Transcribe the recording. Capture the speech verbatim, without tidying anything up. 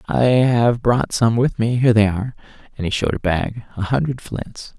I have brought some with me. Here they are. And he showed a bag, a hundred flints.